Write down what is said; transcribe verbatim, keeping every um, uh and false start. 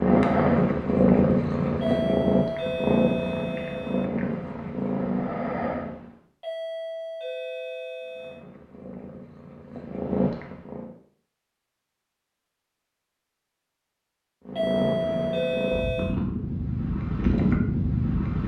(no speech)